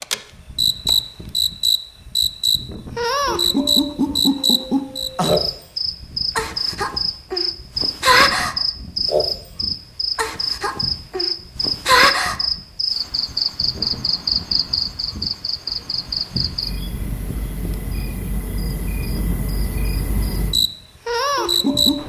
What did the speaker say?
(no speech)